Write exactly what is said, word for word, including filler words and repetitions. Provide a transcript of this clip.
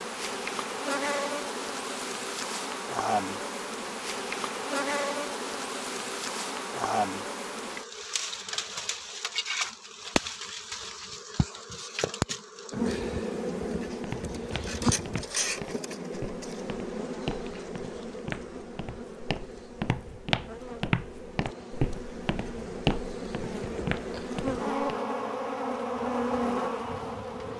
Um, um,